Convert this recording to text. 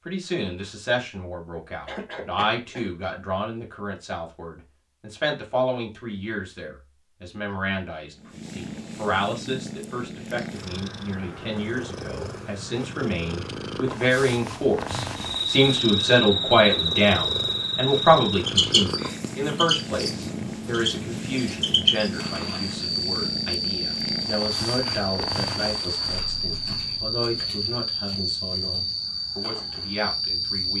Pretty soon, the Secession War broke out, and I, too, got drawn in the current southward, and spent the following 3 years there, as memorandized. The paralysis that first affected me nearly 10 years ago has since remained with varying force, seems to have settled quietly down, and will probably continue. In the first place, there is a confusion engendered by the use of the word idea. There was no doubt that life was extinct, although it could not have been so long. Or was it to be out in 3 weeks?